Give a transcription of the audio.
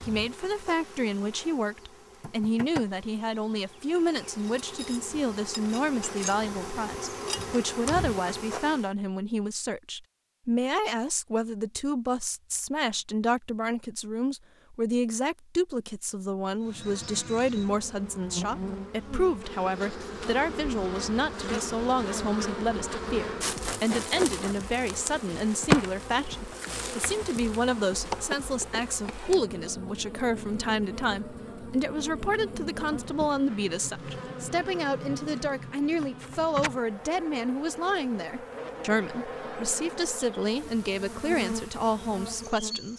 He made for the factory in which he worked, and he knew that he had only a few minutes in which to conceal this enormously valuable prize, which would otherwise be found on him when he was searched. May I ask whether the 2 busts smashed in Dr. Barnicot's rooms were the exact duplicates of the one which was destroyed in Morse Hudson's shop? It proved, however, that our vigil was not to be so long as Holmes had led us to fear, and it ended in a very sudden and singular fashion. It seemed to be one of those senseless acts of hooliganism which occur from time to time, and it was reported to the constable on the beat as such. Stepping out into the dark, I nearly fell over a dead man who was lying there. German received us civilly and gave a clear answer to all Holmes' questions.